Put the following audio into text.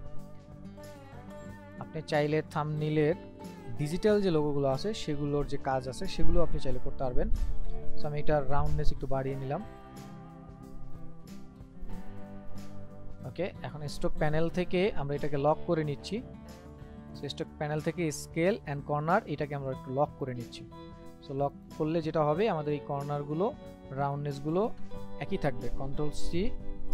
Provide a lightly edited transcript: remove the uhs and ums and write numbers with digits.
আপনি চাইলে থাম্বনেইলের ডিজিটাল যে লোগোগুলো আছে সেগুলোর যে কাজ আছে সেগুলো আপনি চাইলে করতে পারবেন। সো আমি এটার রাউন্ডনেস একটু বাড়িয়ে নিলাম। ওকে, এখন স্ট্রোক প্যানেল থেকে আমরা এটাকে লক করে নিচ্ছি। সো স্ট্রোক প্যানেল থেকে স্কেল অ্যান্ড কর্নার এটাকে আমরা একটু লক করে নিচ্ছি। সো লক করলে যেটা হবে আমাদের এই কর্নারগুলো রাউন্ডনেসগুলো একই থাকবে। Control C